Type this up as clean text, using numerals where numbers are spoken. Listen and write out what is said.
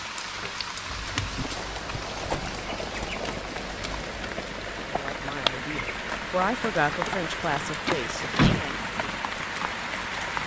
I like my idea. Well, I forgot the French classic taste.